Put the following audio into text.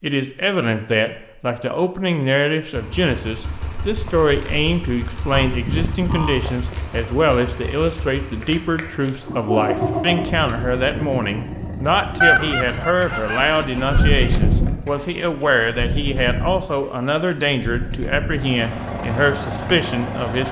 It is evident that, like the opening narratives of Genesis, this story aimed to explain existing conditions as well as to illustrate the deeper truths of life. He encountered her that morning. Not till he had heard her loud denunciations was he aware that he had also another danger to apprehend in her suspicion of his